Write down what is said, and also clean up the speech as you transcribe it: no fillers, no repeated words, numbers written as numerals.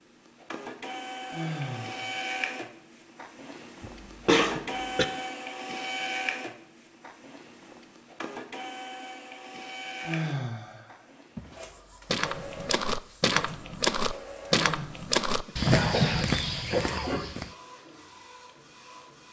(no speech)